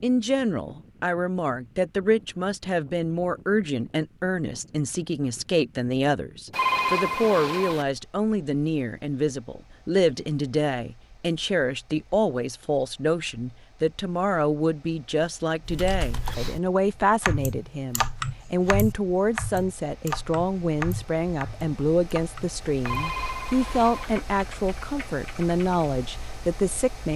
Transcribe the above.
In general, I remarked that the rich must have been more urgent and earnest in seeking escape than the others, for the poor realized only the near and visible, lived in today, and cherished the always false notion that tomorrow would be just like today. It in a way fascinated him, and when towards sunset a strong wind sprang up and blew against the stream, he felt an actual comfort in the knowledge that the sick man